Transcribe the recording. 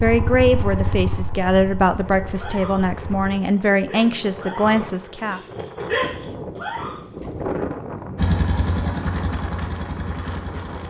Very grave were the faces gathered about the breakfast table next morning, and very anxious the glances cast.